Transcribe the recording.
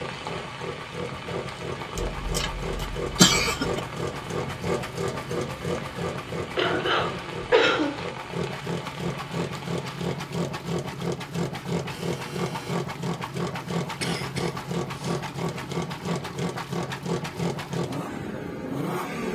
(no speech)